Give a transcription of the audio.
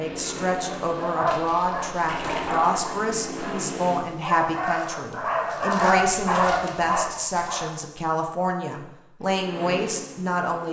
stretched over a broad tract of prosperous, peaceful and happy country, embracing one of the best sections of California, laying waste not only